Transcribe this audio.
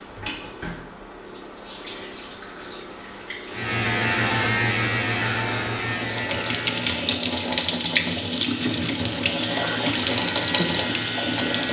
(no speech)